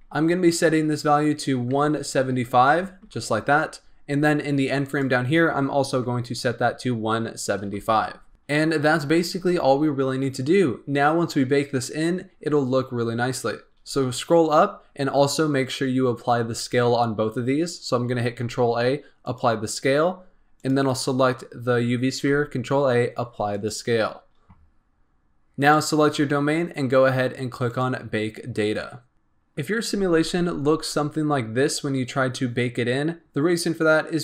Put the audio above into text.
I'm going to be setting this value to 175, just like that. And then in the end frame down here, I'm also going to set that to 175. And that's basically all we really need to do. Now, once we bake this in, it'll look really nicely. So scroll up and also make sure you apply the scale on both of these. So I'm going to hit Control A, apply the scale, and then I'll select the UV sphere, Control A, apply the scale. Now select your domain and go ahead and click on Bake Data. If your simulation looks something like this when you try to bake it in, the reason for that is